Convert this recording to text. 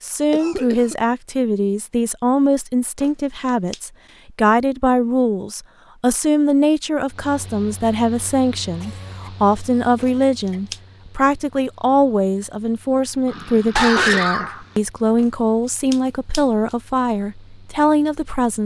Soon, through his activities, these almost instinctive habits, guided by rules, assume the nature of customs that have a sanction, often of religion, practically always of enforcement through the patriarch. These glowing coals seem like a pillar of fire, telling of the presence